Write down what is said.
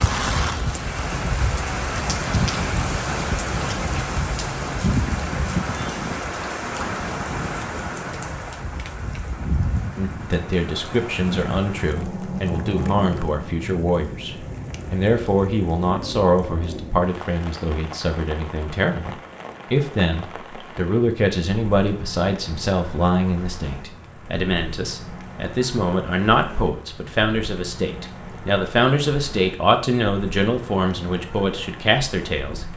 That their descriptions are untrue, and will do harm to our future warriors. And therefore he will not sorrow for his departed friend as though he had suffered anything terrible. If, then, the ruler catches anybody besides himself lying in the state, Adeimantus, at this moment, are not poets, but founders of a state. Now the founders of a state ought to know the general forms in which poets should cast their tales,